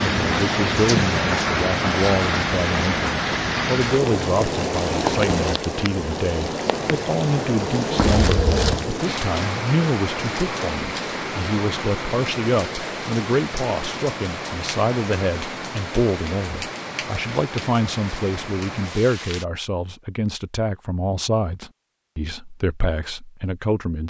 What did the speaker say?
This was building against the rocky wall of the cabin entrance. While the girl, exhausted by the excitement and fatigue of the day, had fallen into a deep slumber, at this time Numa was too quick for me, and he was but partially up when a great paw struck him on the side of the head and bowled him over. "I should like to find some place where we can barricade ourselves against attack from all sides. Their packs and accouterments